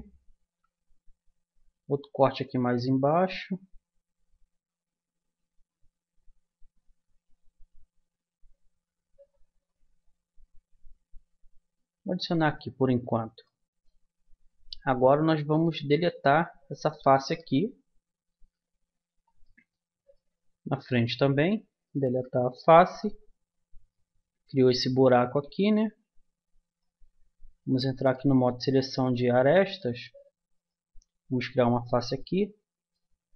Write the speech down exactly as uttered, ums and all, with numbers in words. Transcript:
Outro corte aqui mais embaixo. Vou adicionar aqui por enquanto. Agora nós vamos deletar essa face aqui. Na frente também. Deletar a face. Criou esse buraco aqui, né? Vamos entrar aqui no modo de seleção de arestas. Vamos criar uma face aqui.